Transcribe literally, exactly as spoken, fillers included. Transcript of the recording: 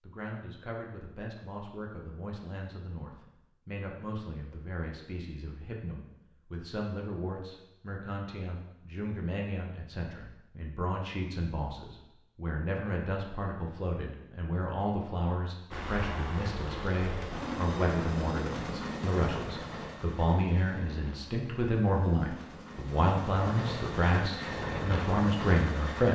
The ground is covered with the best mosswork of the moist lands of the north, made up mostly of the various species of hypnum, with some liverworts, mercantia, jungermannia, et cetera, in broad sheets and bosses, where never a dust particle floated, and where all the flowers, fresh with mist and spray, are wetter than water lilies, the rushes. The balmy air is instinct with immortal life. The wildflowers, the grass, and the farmer's grain are fresh